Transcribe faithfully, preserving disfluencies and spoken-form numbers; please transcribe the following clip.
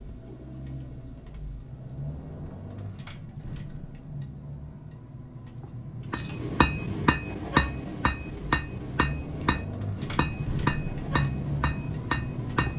(no speech)